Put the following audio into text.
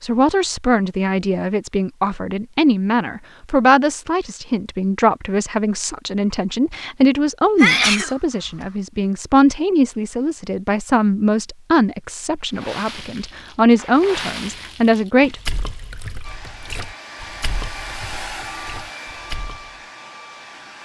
Sir Walter spurned the idea of its being offered in any manner, forbade the slightest hint being dropped of his having such an intention, and it was only on the supposition of his being spontaneously solicited by some most unexceptionable applicant, on his own terms, and as a great